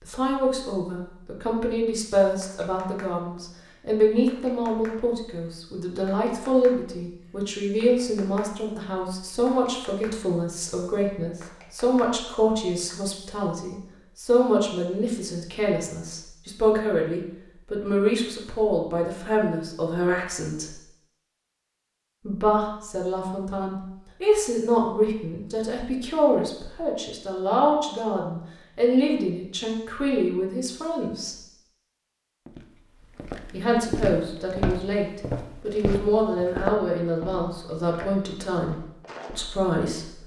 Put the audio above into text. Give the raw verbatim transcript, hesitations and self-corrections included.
The fireworks over, the company dispersed about the gardens and beneath the marble porticos with the delightful liberty which reveals in the master of the house so much forgetfulness of greatness, so much courteous hospitality, so much magnificent carelessness. She spoke hurriedly, but Maurice was appalled by the firmness of her accent. "Bah," said La Fontaine, "is it not written that Epicurus purchased a large garden and lived in it tranquilly with his friends?" He had supposed that he was late, but he was more than an hour in advance of the appointed time. Surprise,